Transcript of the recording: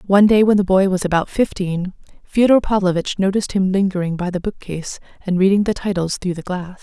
One day when the boy was about 15, Fyodor Pavlovich noticed him lingering by the bookcase and reading the titles through the glass.